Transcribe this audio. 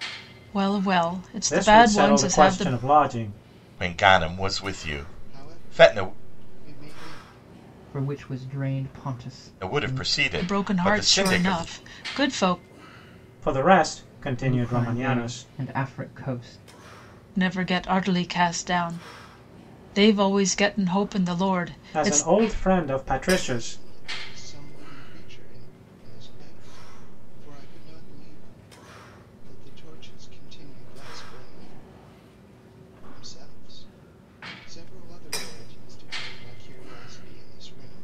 Well, it's the bad ones that have the question of lodging. When Ganem was with you, Fetna, for which was drained Pontus, would have proceeded. Broken hearts, sure enough. Good folk. For the rest, continued Romanianus, and Afric coast, never get utterly cast down. They've always gotten hope in the Lord. As an old friend of Patricia's,